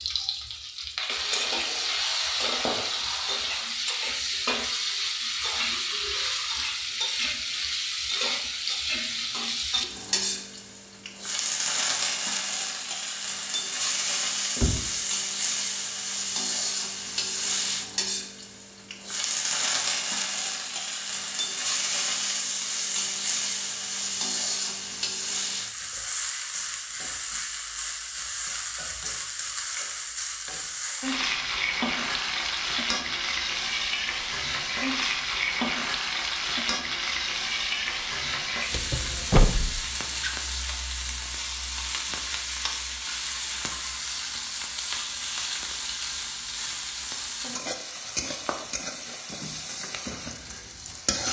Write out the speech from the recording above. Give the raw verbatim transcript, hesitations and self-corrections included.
(no speech)